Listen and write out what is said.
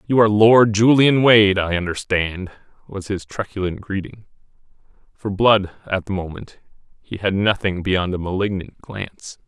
"You are Lord Julian Wade, I understand," was his truculent greeting. For Blood, at the moment, he had nothing beyond a malignant glance.